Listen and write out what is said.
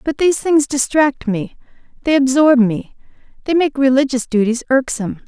But these things distract me. They absorb me. They make religious duties irksome.